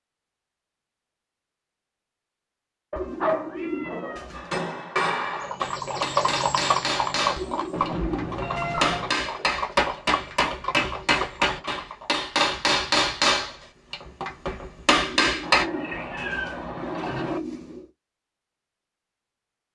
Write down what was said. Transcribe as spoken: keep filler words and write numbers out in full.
(no speech)